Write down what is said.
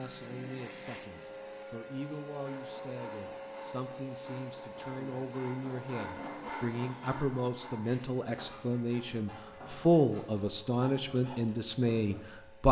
last only a second, for even while you stagger, something seems to turn over in your head, bringing uppermost the mental exclamation, full of astonishment and dismay,